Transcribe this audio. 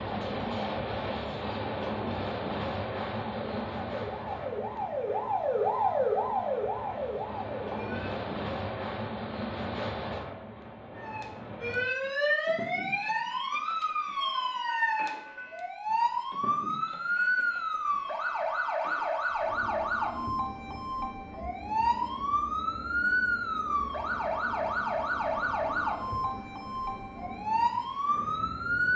(no speech)